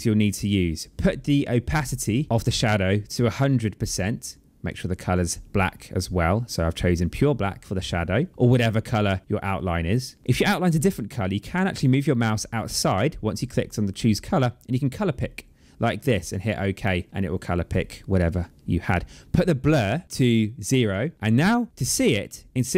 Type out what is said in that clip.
you'll need to use. Put the opacity of the shadow to 100%. Make sure the color's black as well. So I've chosen pure black for the shadow, or whatever color your outline is. If your outline's a different color, you can actually move your mouse outside once you clicked on the choose color, and you can color pick like this and hit OK, and it will color pick whatever you had. Put the blur to 0, and now to see it in